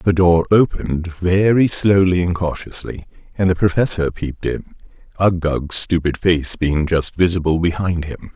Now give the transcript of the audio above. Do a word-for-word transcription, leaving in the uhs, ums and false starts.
The door opened very slowly and cautiously, and the professor peeped in, Uggug's stupid face being just visible behind him.